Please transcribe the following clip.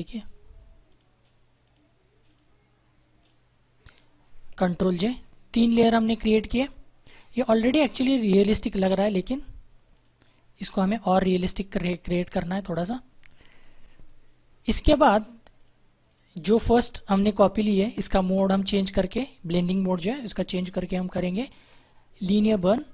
देखिए कंट्रोल जे, 3 लेयर हमने क्रिएट किए। ये ऑलरेडी एक्चुअली रियलिस्टिक लग रहा है, लेकिन इसको हमें और रियलिस्टिक क्रिएट करना है थोड़ा सा। इसके बाद जो फर्स्ट हमने कॉपी ली है, इसका मोड हम चेंज करके, ब्लेंडिंग मोड जो है इसका चेंज करके हम करेंगे लीनियर बर्न